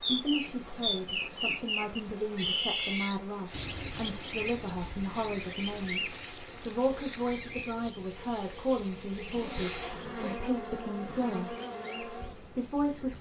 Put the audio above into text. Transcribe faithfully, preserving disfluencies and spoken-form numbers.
Even as she prayed, something might intervene to check the mad rush, and to deliver her from the horrors of the moment. The raucous voice of the driver was heard calling to his horses, and the pace became slower. His voice was